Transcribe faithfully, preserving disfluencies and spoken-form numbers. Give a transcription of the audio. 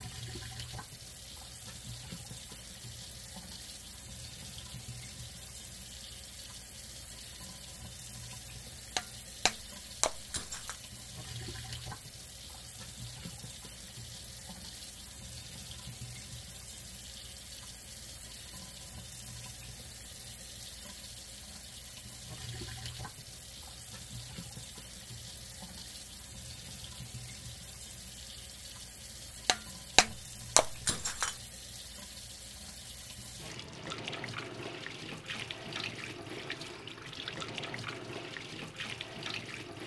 (no speech)